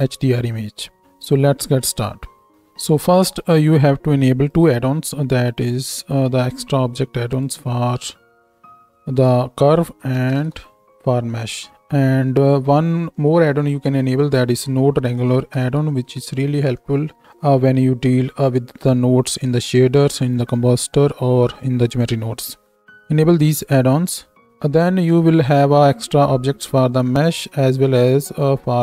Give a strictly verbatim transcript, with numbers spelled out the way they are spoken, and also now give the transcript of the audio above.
H D R image. So let's get started. So first uh, you have to enable two add-ons, uh, that is uh, the extra object add-ons for the curve and for mesh. And uh, one more add-on you can enable, that is node wrangler add-on, which is really helpful uh, when you deal uh, with the nodes in the shaders, in the compositor, or in the geometry nodes. Enable these add-ons. Uh, then you will have uh, extra objects for the mesh as well as uh, for